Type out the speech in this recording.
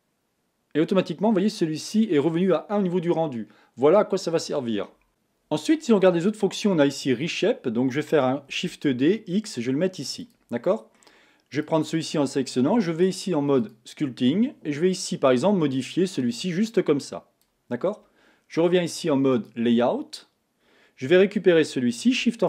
Et automatiquement, vous voyez, celui-ci est revenu à 1 au niveau du rendu. Voilà à quoi ça va servir. Ensuite, si on regarde les autres fonctions, on a ici Reshape. Donc je vais faire un Shift D, X, je vais le mettre ici. D'accord? Je vais prendre celui-ci en sélectionnant, je vais ici en mode Sculpting, et je vais ici par exemple modifier celui-ci juste comme ça. D'accord? Je reviens ici en mode Layout, je vais récupérer celui-ci, Shift